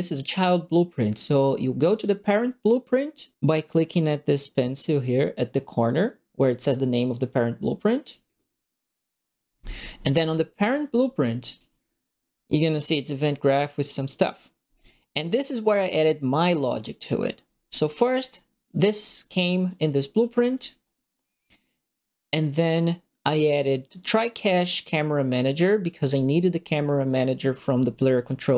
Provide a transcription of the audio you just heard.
This is a child blueprint. So you go to the parent blueprint by clicking at this pencil here at the corner where it says the name of the parent blueprint. And then on the parent blueprint, you're going to see its event graph with some stuff. And this is where I added my logic to it. So first, this came in this blueprint. And then I added try cache camera manager because I needed the camera manager from the player control